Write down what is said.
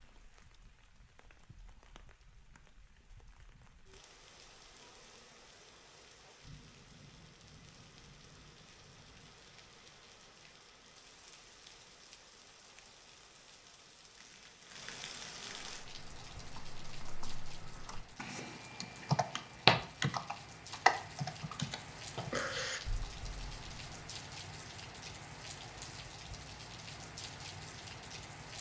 (no speech)